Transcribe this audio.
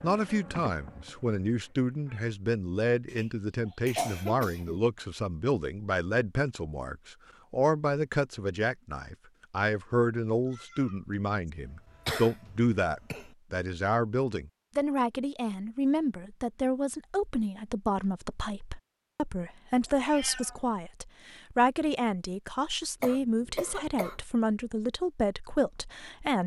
Not a few times, when a new student has been led into the temptation of marring the looks of some building by lead pencil marks or by the cuts of a jackknife, I have heard an old student remind him, "Don't do that. That is our building." Then Raggedy Ann remembered that there was an opening at the bottom of the pipe. And the house was quiet. Raggedy Andy cautiously moved his head out from under the little bed quilt and